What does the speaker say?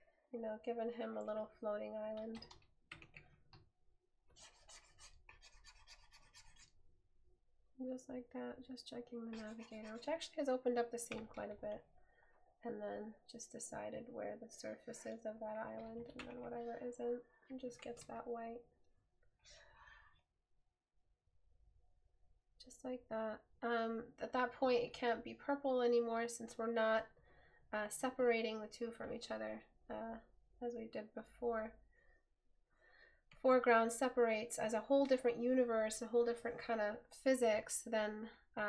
You know, giving him a little floating island. Just like that, just checking the navigator, which actually has opened up the scene quite a bit. And then just decided where the surface is of that island, and then whatever isn't, it just gets that white. Just like that. At that point, it can't be purple anymore since we're not separating the two from each other as we did before. Foreground separates as a whole different universe, a whole different kind of physics than